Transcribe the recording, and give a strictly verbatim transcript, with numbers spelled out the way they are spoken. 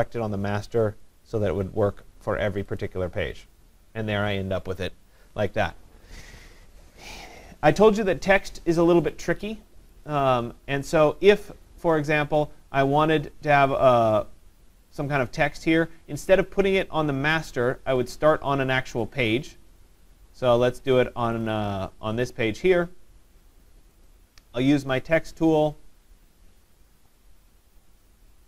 it on the master so that it would work for every particular page. And there I end up with it like that. I told you that text is a little bit tricky. Um, and so if, for example, I wanted to have uh, some kind of text here, instead of putting it on the master, I would start on an actual page. So let's do it on, uh, on this page here. I'll use my text tool.